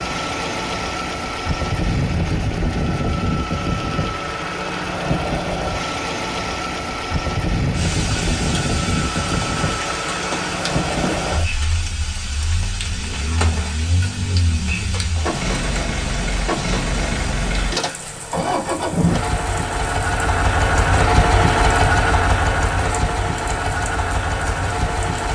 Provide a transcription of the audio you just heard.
(no speech)